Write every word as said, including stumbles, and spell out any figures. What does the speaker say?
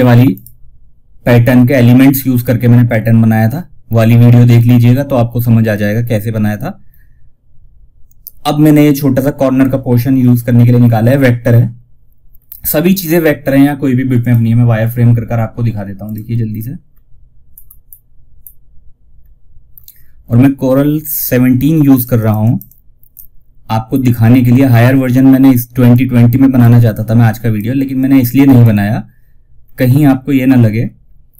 वाली पैटर्न के elements use करके मैंने पैटर्न बनाया था, वाली वीडियो देख लीजिएगा तो आपको समझ आ जाएगा कैसे बनाया था। अब मैंने ये छोटा सा कॉर्नर का पोर्शन यूज करने के लिए निकाला है, वेक्टर है, सभी चीजें वेक्टर हैं या कोई भी बिटमैप नहीं है। मैं वायर फ्रेम कर कर आपको दिखा देता हूं, देखिए जल्दी से। और मैं कोरल सेवनटीन यूज कर रहा हूं आपको दिखाने के लिए। हायर वर्जन मैंने इस ट्वेंटी ट्वेंटी में बनाना चाहता था मैं आज का वीडियो, लेकिन मैंने इसलिए नहीं बनाया कहीं आपको ये ना लगे